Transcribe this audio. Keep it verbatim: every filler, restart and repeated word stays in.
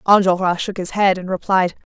Enjolras shook his head and replied,